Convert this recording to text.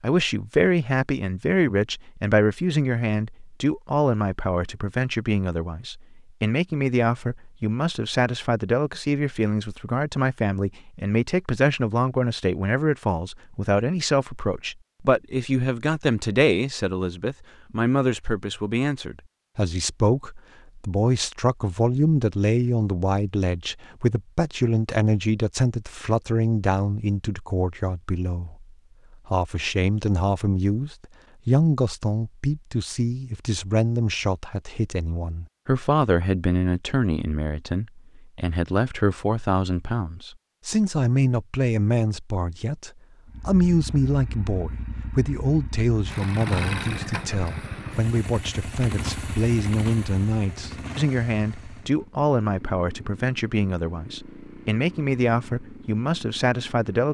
I wish you very happy and very rich, and by refusing your hand, do all in my power to prevent your being otherwise. In making me the offer, you must have satisfied the delicacy of your feelings with regard to my family, and may take possession of Longbourn estate whenever it falls, without any self-reproach." "But if you have got them today," said Elizabeth, "my mother's purpose will be answered." As he spoke, the boy struck a volume that lay on the wide ledge with a petulant energy that sent it fluttering down into the courtyard below. Half ashamed and half amused, young Gaston peeped to see if this random shot had hit anyone. Her father had been an attorney in Meryton, and had left her 4,000 pounds. "Since I may not play a man's part yet, amuse me like a boy with the old tales your mother used to tell when we watched the faggots blaze in the winter nights." Using your hand, do all in my power to prevent your being otherwise. In making me the offer, you must have satisfied the